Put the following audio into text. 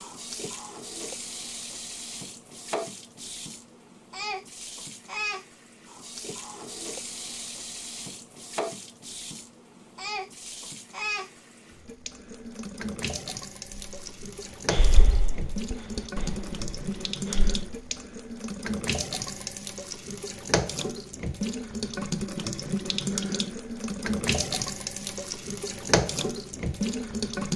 (no speech)